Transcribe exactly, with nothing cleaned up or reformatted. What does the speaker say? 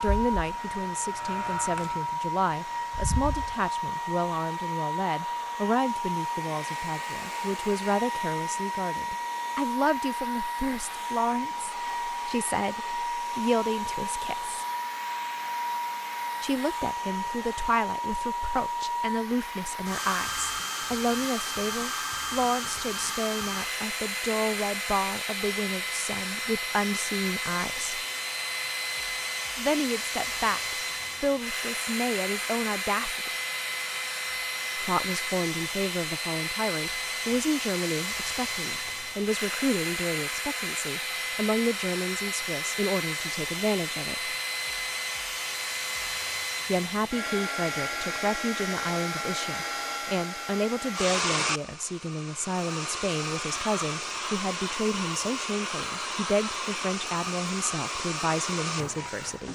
During the night between the sixteenth and seventeenth of July, a small detachment, well-armed and well-led, arrived beneath the walls of Padua, which was rather carelessly guarded. "I've loved you from the first, Florence," she said, yielding to his kiss. She looked at him through the twilight with reproach and aloofness in her eyes. Alone in the stable, Florence stood staring out at the dull red bar of the wintered sun with unseeing eyes. Then he had stepped back, filled with dismay at his own audacity. Plot was formed in favor of the fallen tyrant, who was in Germany expectant, and was recruiting during the expectancy among the Germans and Swiss in order to take advantage of it. The unhappy King Frederick took refuge in the island of Ischia, and, unable to bear the idea of seeking an asylum in Spain with his cousin, who had betrayed him so shamefully, he begged the French admiral himself to advise him in his adversity.